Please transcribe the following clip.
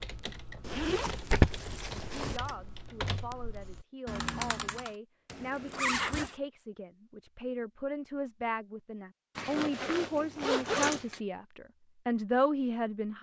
The dogs, who had followed at his heels all the way, now became 3 cakes again, which Peter put into his bag with the nuts. Only 2 horses and a cow to see after, and though he had been